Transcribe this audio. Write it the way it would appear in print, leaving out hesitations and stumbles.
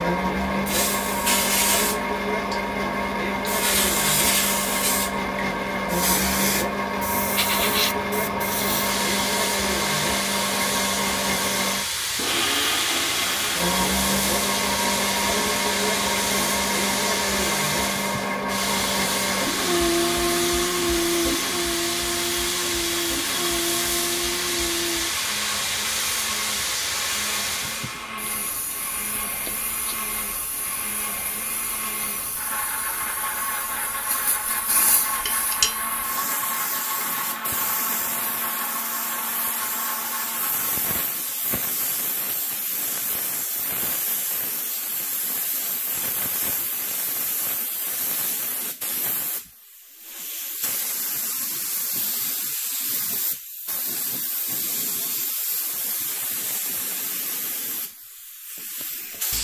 (no speech)